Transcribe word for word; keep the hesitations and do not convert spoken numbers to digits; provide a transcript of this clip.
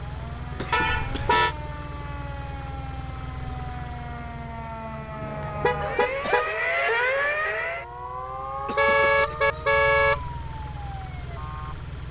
(no speech)